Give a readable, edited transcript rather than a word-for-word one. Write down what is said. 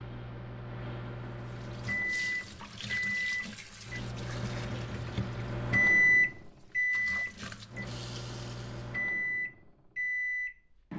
(no speech)